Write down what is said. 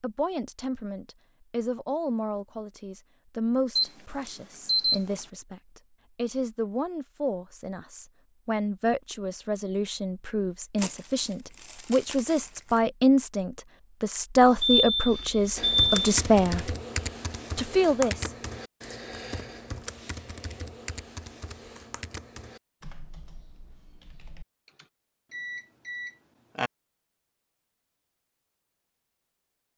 A buoyant temperament is of all moral qualities the most precious in this respect. It is the one force in us, when virtuous resolution proves insufficient, which resists by instinct the stealthy approaches of despair. To feel this,